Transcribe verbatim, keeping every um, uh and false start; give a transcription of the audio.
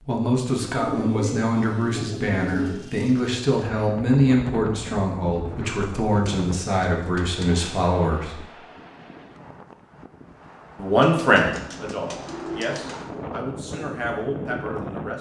While most of Scotland was now under Bruce's banner, the English still held many important strongholds which were thorns in the side of Bruce and his followers. One friend, Adolf. Yes, I would sooner have Old Pepper than the rest.